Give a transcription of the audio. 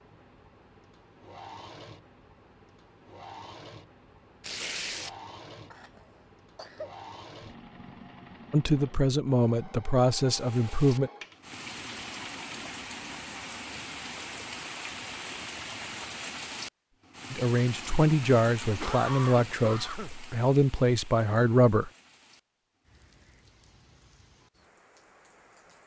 To the present moment, the process of improvement arranged 20 jars with platinum electrodes held in place by hard rubber.